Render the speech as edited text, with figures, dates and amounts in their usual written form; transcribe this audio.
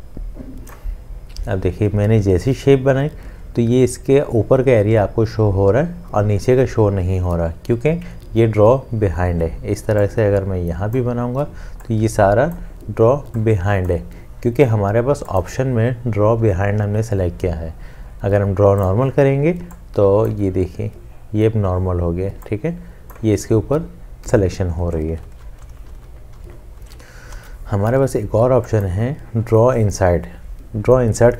अब देखिए मैंने जैसी शेप बनाई तो ये इसके ऊपर का एरिया आपको शो हो रहा है और नीचे का शो नहीं हो रहा, क्योंकि ये ड्रॉ बिहाइंड है। इस तरह से अगर मैं यहाँ भी बनाऊँगा तो ये सारा ड्रॉ बिहाइंड है, क्योंकि हमारे पास ऑप्शन में ड्रॉ बिहाइंड हमने सेलेक्ट किया है। अगर हम ड्रॉ नॉर्मल करेंगे तो ये देखिए ये अब नॉर्मल हो गया, ठीक है, ये इसके ऊपर सिलेक्शन हो रही है। हमारे पास एक और ऑप्शन है ड्रॉ इनसाइड। Draw inside